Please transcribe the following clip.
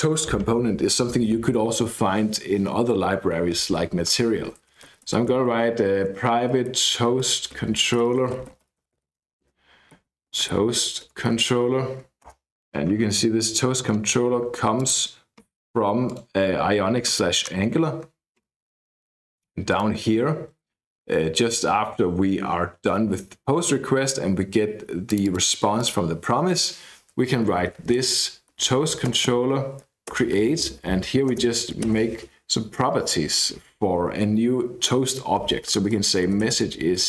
toast component is something you could also find in other libraries like Material. So I'm going to write a private toast controller, and you can see this toast controller comes from Ionic/Angular down here, just after we are done with the post request and we get the response from the promise. We can write this toast controller create, and here we just make some properties for a new toast object. So we can say message is